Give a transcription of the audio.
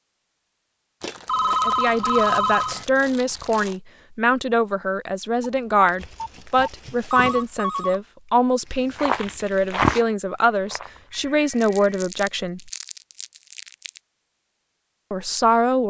at the idea of that stern Miss Corny mounted over her as resident guard; but, refined and sensitive, almost painfully considerate of the feelings of others, she raised no word of objection, or sorrow,